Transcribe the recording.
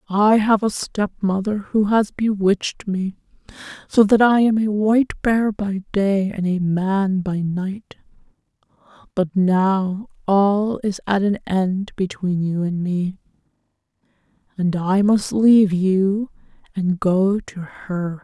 I have a stepmother who has bewitched me, so that I am a white bear by day and a man by night. But now all is at an end between you and me, and I must leave you and go to her